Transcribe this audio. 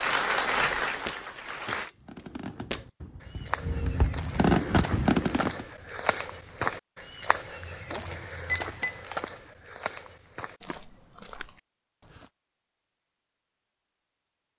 (no speech)